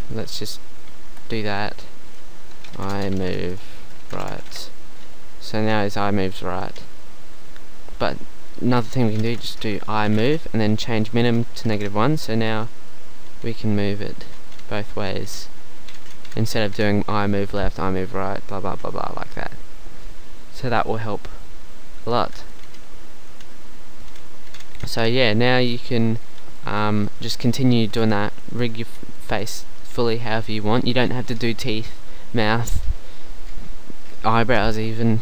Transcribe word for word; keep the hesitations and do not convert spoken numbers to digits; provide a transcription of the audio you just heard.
let's just do that. I move right. So now his eye moves right. But another thing we can do, just do eye move and then change minimum to negative one, so now we can move it both ways instead of doing eye move left, eye move right, blah blah blah blah like that. So that will help a lot. So yeah, now you can um, just continue doing that, rig your face fully however you want. You don't have to do teeth, mouth, eyebrows even,